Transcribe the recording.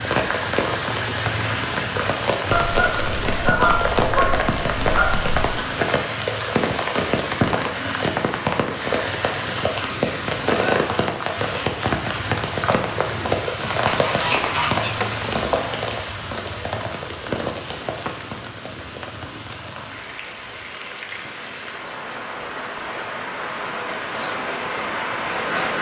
(no speech)